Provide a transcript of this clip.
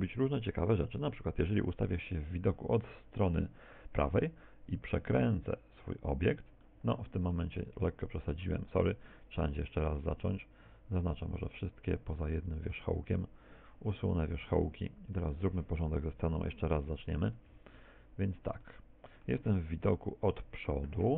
robić różne ciekawe rzeczy. Na przykład, jeżeli ustawię się w widoku od strony prawej i przekręcę swój obiekt, no w tym momencie lekko przesadziłem, sorry, trzeba będzie jeszcze raz zacząć. Zaznaczam może wszystkie poza jednym wierzchołkiem. Usunę wierzchołki i teraz zróbmy porządek ze stroną, jeszcze raz zaczniemy. Więc tak, jestem w widoku od przodu.